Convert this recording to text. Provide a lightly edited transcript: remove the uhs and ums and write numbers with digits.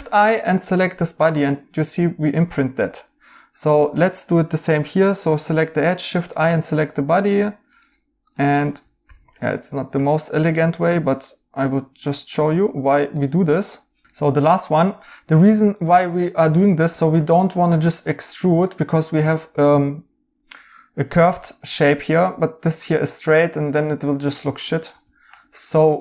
eye and select this body, and you see we imprint that. So let's do it the same here. So select the edge, Shift I and select the body. And yeah, it's not the most elegant way, but I will just show you why we do this. So the last one, the reason why we are doing this, so we don't want to just extrude because we have a curved shape here, but this here is straight and then it will just look shit. So